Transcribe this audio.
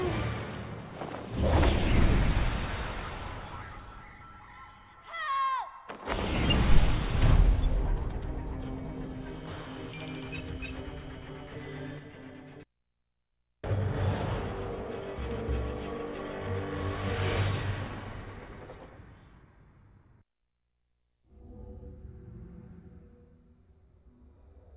(no speech)